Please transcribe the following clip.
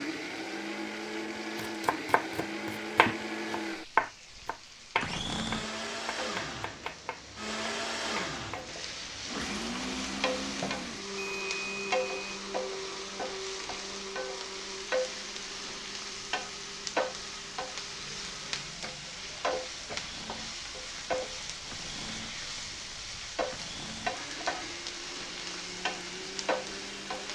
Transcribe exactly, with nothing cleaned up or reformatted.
(no speech)